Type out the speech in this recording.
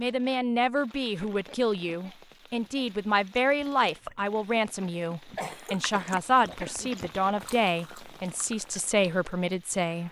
May the man never be who would kill you. Indeed, with my very life I will ransom you." And Shahrazad perceived the dawn of day and ceased to say her permitted say.